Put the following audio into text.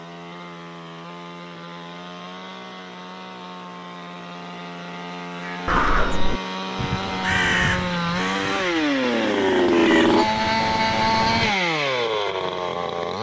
(no speech)